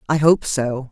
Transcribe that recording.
I hope so.